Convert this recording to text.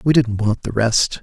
We didn't want the rest.